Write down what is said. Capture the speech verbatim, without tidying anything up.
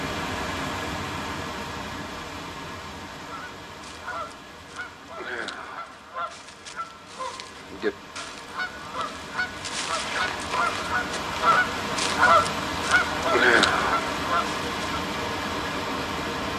Get.